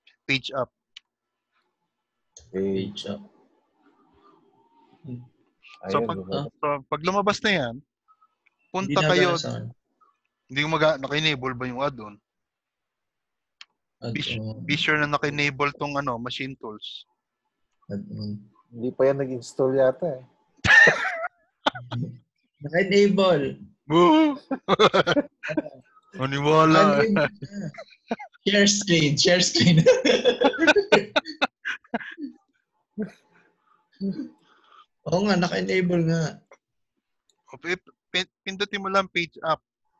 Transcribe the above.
Page up. Page up. So pag lumabas na yan, punta kayo. Hindi naka-enable ba yung add-on? Be sure na naka-enable tong machine tools. Add-on. Hindi pa yan nag-install yata eh. Naka-enable. Maniwala. Share screen. Oo nga, naka-enable nga. Pindutin mo lang page up.